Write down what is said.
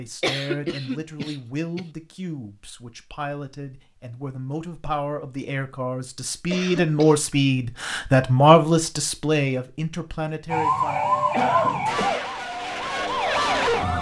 They stared and literally willed the cubes which piloted and were the motive power of the air cars to speed and more speed, that marvelous display of interplanetary fire.